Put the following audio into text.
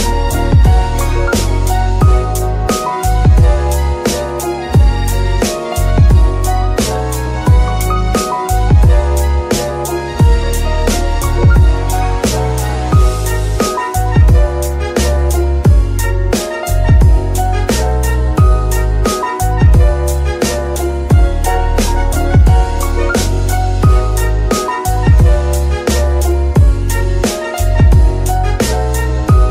(no speech)